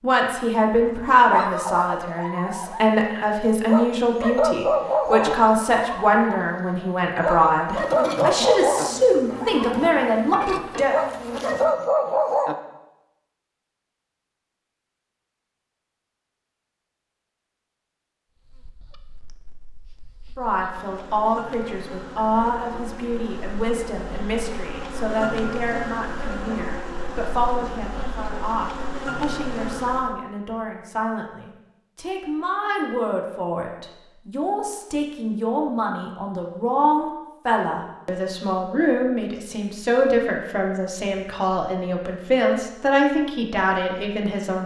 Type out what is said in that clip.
Once he had been proud of his solitariness and of his unusual beauty, which caused such wonder when he went abroad. I should as soon think of marrying a lump of dough. Fraud filled all the creatures with awe of his beauty and wisdom and mystery, so that they dared not come near, but followed him afar off, hushing their song and adoring silently. Take my word for it, you're staking your money on the wrong fella. The small room made it seem so different from the same call in the open fields that I think he doubted even his own